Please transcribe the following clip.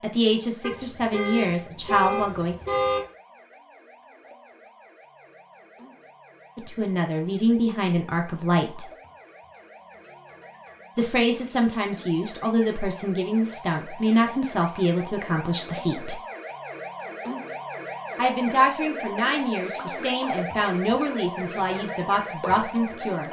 At the age of 6 or 7 years, a child while going to another, leaving behind an arc of light. The phrase is sometimes used, although the person giving the stunt may not himself be able to accomplish the feat. I've been doctoring for 9 years for SAME and found no relief until I used a box of Rossman's Cure.